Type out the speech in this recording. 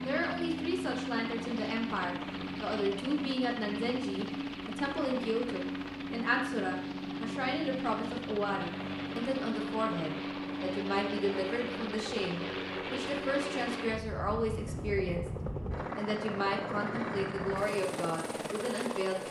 There are only 3 such lanterns in the empire, the other 2 being at Nanzenji, a temple in Kyoto, and Atsura, a shrine in the province of Owari, painted on the forehead, that you might be delivered from the shame which the first transgressor always experienced, and that you might contemplate the glory of God with an unveiled